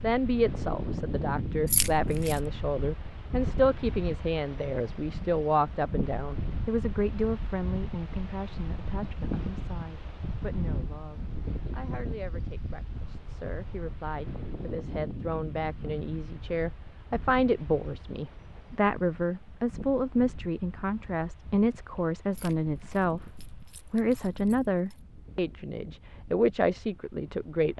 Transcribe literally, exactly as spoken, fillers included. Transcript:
"Then be it so," said the doctor, slapping me on the shoulder, and still keeping his hand there as we still walked up and down. There was a great deal of friendly and compassionate attachment on his side, but no love. "I hardly ever take breakfast, sir," he replied, with his head thrown back in an easy chair. "I find it bores me." That river, as full of mystery and contrast in its course as London itself, where is such another? Patronage, at which I secretly took great